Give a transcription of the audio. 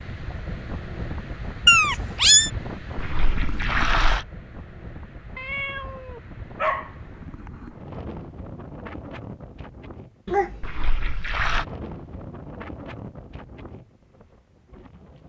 (no speech)